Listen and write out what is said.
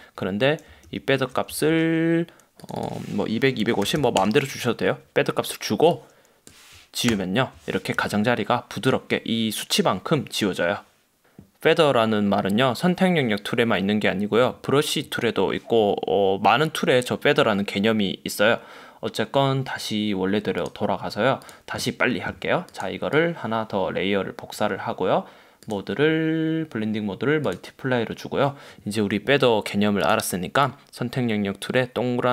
그런데 이 배드 값을 뭐 200, 250 뭐 마음대로 주셔도 돼요. 배드 값을 주고 지우면요, 이렇게 가장자리가 부드럽게 이 수치만큼 지워져요. 페더라는 말은요, 선택 영역 툴에만 있는 게 아니고요, 브러쉬 툴에도 있고 많은 툴에 저 페더라는 개념이 있어요. 어쨌건 다시 원래대로 돌아가서요, 다시 빨리 할게요. 자, 이거를 하나 더 레이어를 복사를 하고요, 모드를 블렌딩 모드를 멀티플라이로 주고요. 이제 우리 페더 개념을 알았으니까 선택 영역 툴에 동그란